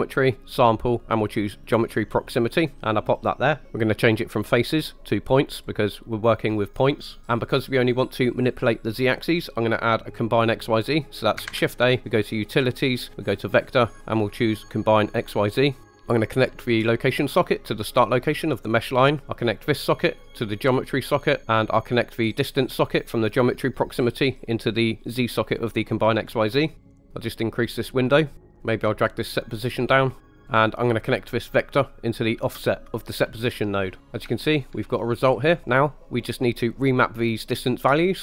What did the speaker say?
geometry, sample, and we'll choose geometry proximity, and I'll pop that there. We're going to change it from faces to points because we're working with points, and because we only want to manipulate the z-axis, I'm going to add a combine XYZ. So that's Shift A, we go to utilities, we go to vector, and we'll choose combine XYZ. I'm going to connect the location socket to the start location of the mesh line. I'll connect this socket to the geometry socket, and I'll connect the distance socket from the geometry proximity into the Z socket of the combine XYZ. I'll just increase this window. Maybe I'll drag this set position down, and I'm going to connect this vector into the offset of the set position node. As you can see, we've got a result here. Now we just need to remap these distance values